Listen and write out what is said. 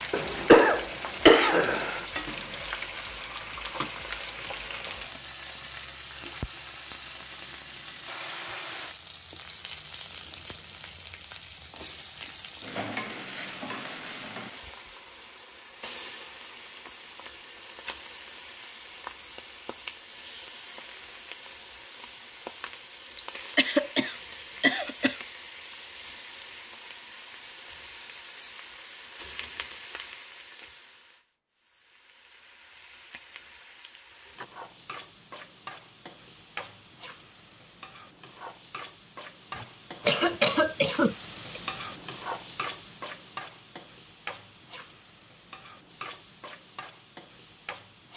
(no speech)